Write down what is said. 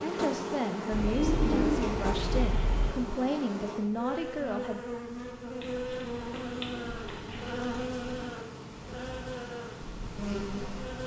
And just then her music dancer rushed in, complaining that the naughty girl had